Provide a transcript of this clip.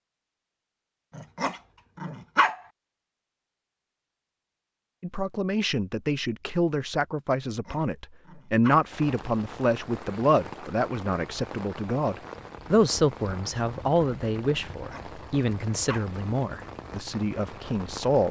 In proclamation that they should kill their sacrifices upon it, and not feed upon the flesh with the blood, for that was not acceptable to God. Those silkworms have all that they wish for, even considerably more. The city of King Saul